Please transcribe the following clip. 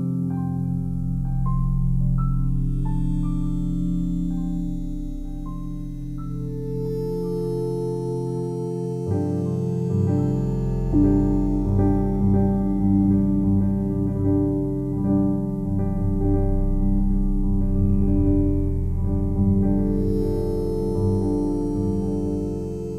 (no speech)